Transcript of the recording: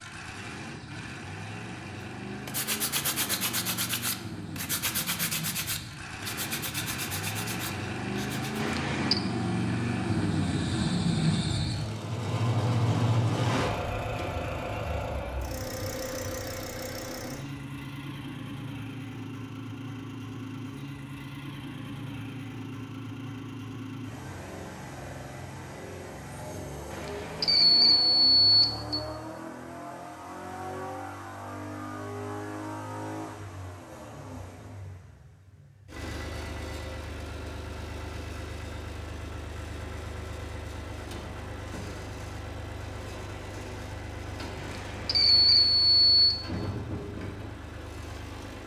(no speech)